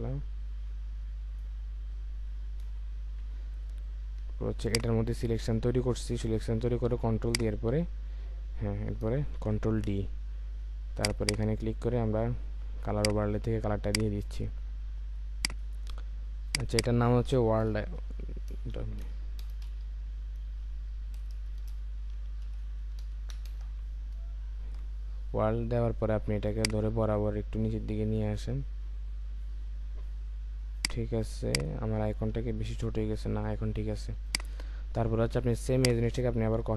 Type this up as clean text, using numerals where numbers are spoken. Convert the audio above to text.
হচ্ছে এটার মধ্যে সিলেকশন তৈরি করছি, সিলেকশন তৈরি করে কন্ট্রোল দিয়ে এরপরে এরপরে কন্ট্রোল ডি, তারপরে এখানে ক্লিক করে আমরা কালার ওভারলে থেকে কালারটা দিয়ে দিচ্ছি। আচ্ছা, এটার নাম হচ্ছে ওয়ার্ল্ড, ওয়ার্ল্ড দেওয়ার পরে আপনি এটাকে ধরে বরাবর একটু নিচের দিকে নিয়ে আসেন। ঠিক আছে, আমার আইকনটাকে বেশি ছোট হয়ে গেছে না, এখন ঠিক আছে। তারপর হচ্ছে আপনি সেম এই জিনিসটাকে আপনি আবার